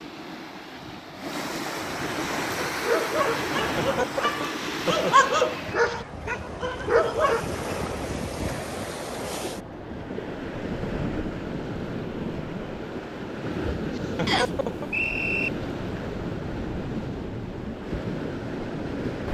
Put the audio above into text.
(no speech)